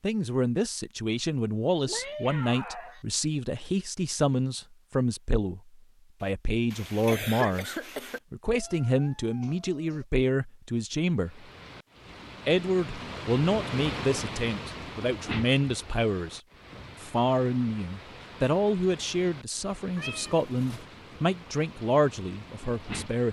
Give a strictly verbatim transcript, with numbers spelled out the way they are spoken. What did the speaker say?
Things were in this situation when Wallace, one night, received a hasty summons from his pillow by a page of Lord Mars, requesting him to immediately repair to his chamber. Edward will not make this attempt without tremendous powers, far and near, that all who had shared the sufferings of Scotland might drink largely of her prosperity.